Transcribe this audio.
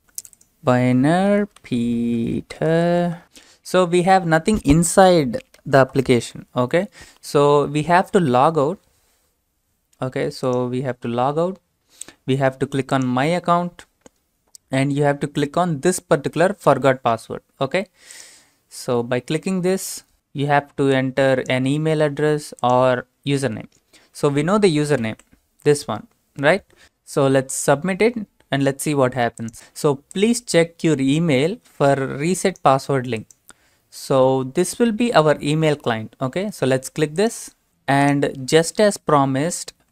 Binary Peter. So we have nothing inside the application. Okay, so we have to log out. Okay, so we have to log out. We have to click on my account and you have to click on this particular forgot password. Okay, so by clicking this, you have to enter an email address or username. So we know the username, this one, right? So let's submit it and let's see what happens. So please check your email for reset password link. So this will be our email client. Okay, so let's click this, and just as promised,